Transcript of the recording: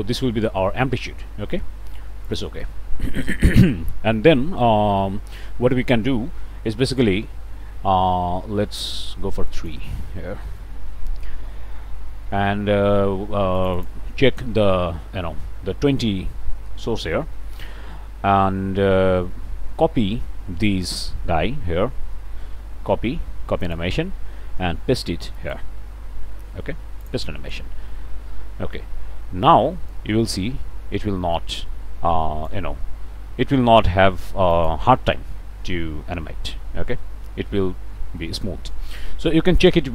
this will be our amplitude. Okay, press OK. And then what we can do is basically let's go for 3 here and check the the 20 source here and copy this guy here, copy animation and paste it here. Okay, paste animation. Okay, now you will see it will not it will not have a hard time to animate. Okay, it will be smooth. So you can check it